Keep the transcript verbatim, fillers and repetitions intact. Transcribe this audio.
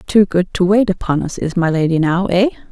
Too good to wait upon us is my lady now, eh?